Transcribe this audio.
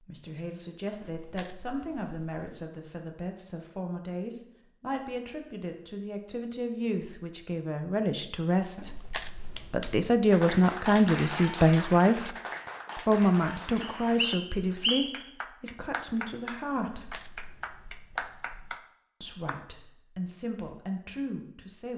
Mr. Hale suggested that something of the merits of the feather-beds of former days might be attributed to the activity of youth, which gave a relish to rest. But this idea was not kindly received by his wife. "Oh, Mamma, don't cry so pitifully. It cuts me to the heart." It's right and simple and true to say